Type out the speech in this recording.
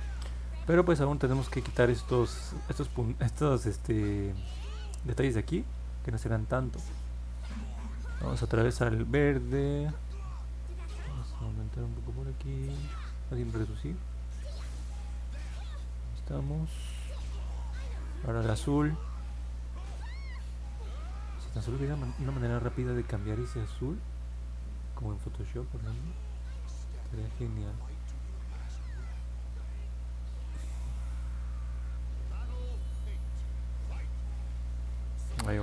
Pero pues aún tenemos que quitar estos detalles de aquí, que no serán tanto. Vamos a atravesar el verde. Vamos a aumentar un poco por aquí. Sin reducir. Estamos. Ahora el azul. Si tan solo hubiera una manera rápida de cambiar ese azul, como en Photoshop por ejemplo, sería genial.